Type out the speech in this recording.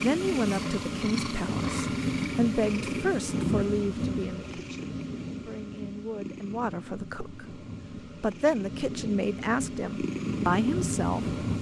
Then he went up to the king's palace, and begged first for leave to be in the kitchen, bring in wood and water for the cook. But then the kitchen maid asked him, by himself,